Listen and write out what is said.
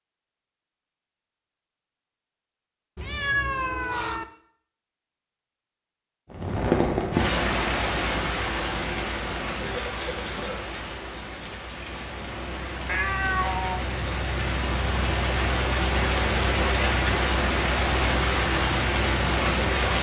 (no speech)